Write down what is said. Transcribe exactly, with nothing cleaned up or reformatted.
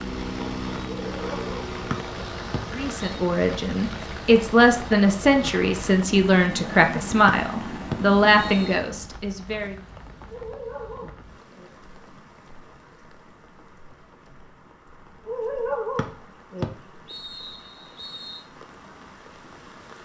Recent origin. It's less than a century since he learned to crack a smile. The laughing ghost is very...